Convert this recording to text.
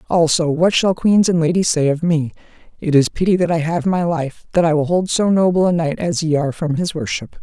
Also, what shall queens and ladies say of me? It is pity that I have my life, that I will hold so noble a knight as ye are from his worship.